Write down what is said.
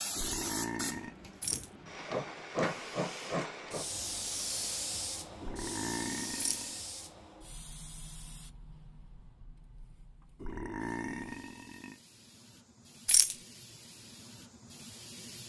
(no speech)